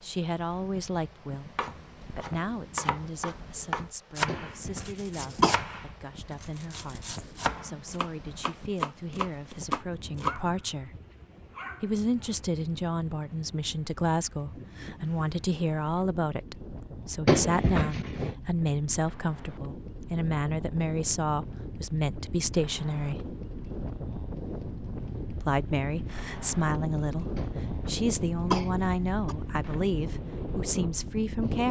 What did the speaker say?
She had always liked Will, but now it seemed as if a sudden spring of sisterly love had gushed up in her heart, so sorry did she feel to hear of his approaching departure. He was interested in John Barton's mission to Glasgow, and wanted to hear all about it, so he sat down and made himself comfortable in a manner that Mary saw was meant to be stationary. replied Mary, smiling a little. "She's the only one I know, I believe, who seems free from care.